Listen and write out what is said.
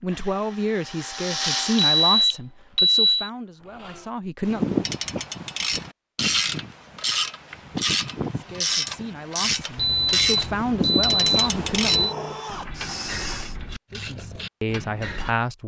When 12 years he scarce had seen, I lost him, but so found as well I saw he could not. Scarce had seen, I lost him, but so found as well I saw he could not. Days I have passed